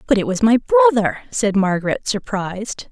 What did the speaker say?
"But it was my brother," said Margaret, surprised.